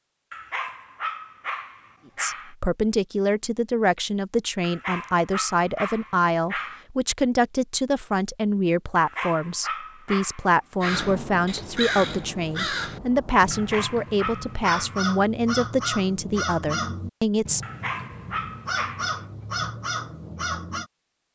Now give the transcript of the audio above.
seats, perpendicular to the direction of the train on either side of an aisle, which conducted to the front and rear platforms. These platforms were found throughout the train, and the passengers were able to pass from one end of the train to the other.